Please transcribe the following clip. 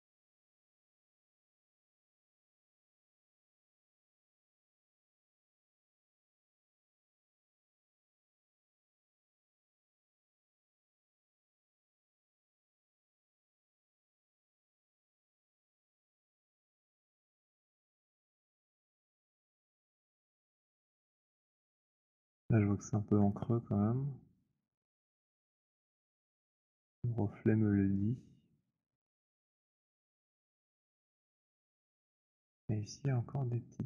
Là, je vois que c'est un peu en creux quand même. Le reflet me le dit. Et ici, il y a encore des petits